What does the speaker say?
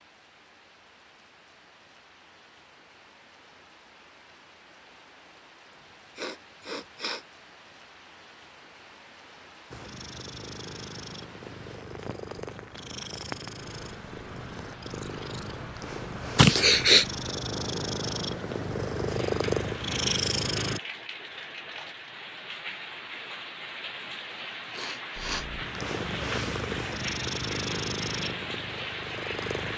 (no speech)